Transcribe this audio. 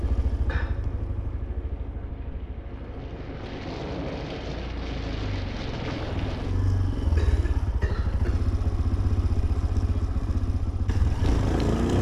(no speech)